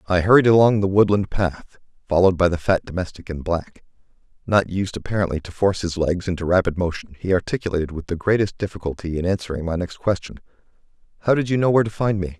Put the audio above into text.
I hurried along the woodland path, followed by the fat domestic in black. Not used apparently to force his legs into rapid motion, he articulated with the greatest difficulty in answering my next question. "How did you know where to find me?"